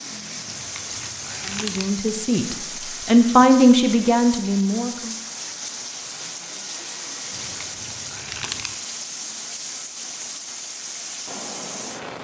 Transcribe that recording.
resumed his seat, and finding she began to be more